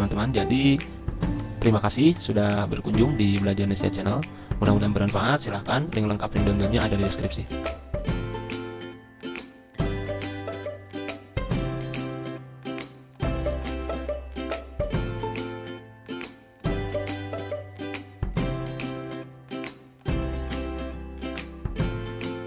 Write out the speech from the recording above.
teman-teman. Jadi terima kasih sudah berkunjung di Belajar Indonesia Channel. Mudah-mudahan bermanfaat. Silahkan link lengkap dan downloadnya ada di deskripsi.